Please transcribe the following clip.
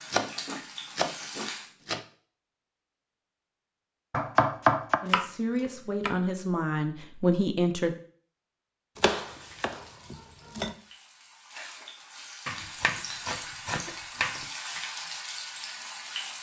and a serious weight on his mind when he entered.